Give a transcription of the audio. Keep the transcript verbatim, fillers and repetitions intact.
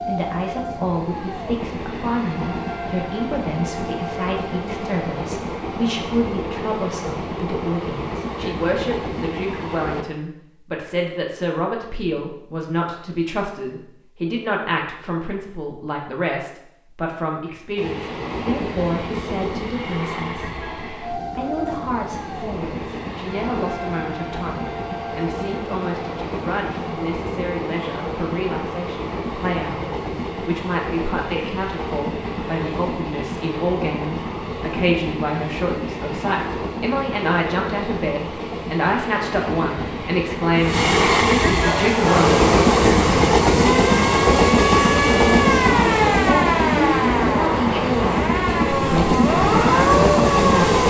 In the eyes of all who put things upon you, your imprudence would excite a disturbance which would be troublesome to the audience. She worshipped the Duke of Wellington, but said that Sir Robert Peel was not to be trusted. He did not act from principle like the rest, but from expediency. Therefore he said to the Princess, "I know the hearts of poets." She never lost a moment of time, and seemed almost to grudge the necessary leisure for relaxation at play hours, which might be partly accounted for by the awkwardness in all games, occasioned by her shortness of sight. Emily and I jumped out of bed, and I snatched up one, and exclaimed, "This is the Duke of Wellington."